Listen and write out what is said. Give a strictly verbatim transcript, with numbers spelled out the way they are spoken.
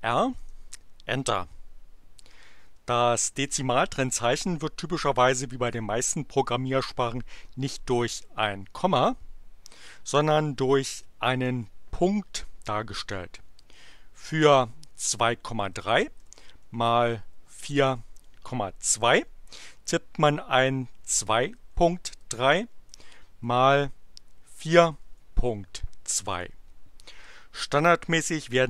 R, Enter. Das Dezimaltrennzeichen wird typischerweise wie bei den meisten Programmiersprachen nicht durch ein Komma, sondern durch einen Punkt dargestellt. Für zwei Komma drei mal vier Komma zwei tippt man ein zwei Punkt drei mal vier Punkt zwei. Standardmäßig werden